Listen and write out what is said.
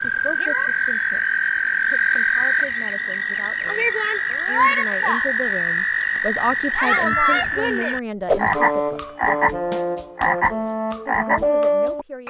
He spoke with distinction, took some palliative medicines without aid, and when I entered the room, was occupied in penciling memoranda in his book. His voice was at no period